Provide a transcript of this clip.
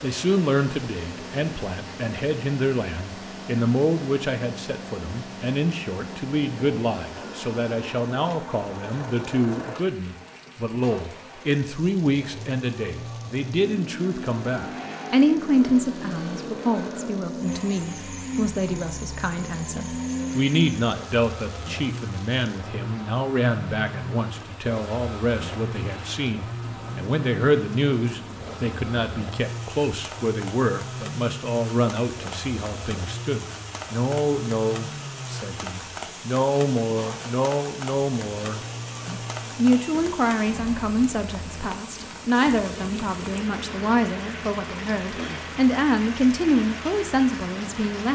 They soon learned to dig and plant and hedge in their land in the mode which I had set for them, and in short, to lead good lives, so that I shall now call them the two Gooden. But lo, in 3 weeks and a day, they did in truth come back. Any acquaintance of ours will always be welcome to me, was Lady Russell's kind answer. We need not doubt that the chief and the man with him now ran back at once to tell all the rest what they had seen, and when they heard the news, they could not be kept close where they were, but must all run out to see how things stood. No, no, said he. No more, no more. Mutual inquiries on common subjects passed, neither of them probably much the wiser for what they heard, and Anne, continuing fully sensible of his being